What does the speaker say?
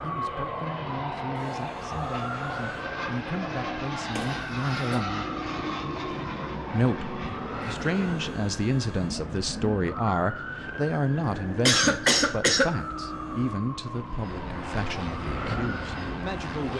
He's broken all through his ups and downs, and when he comes to that place he won't ride alone. Note, strange as the incidents of this story are, they are not inventions, but facts, even to the public confession of the accused. Magical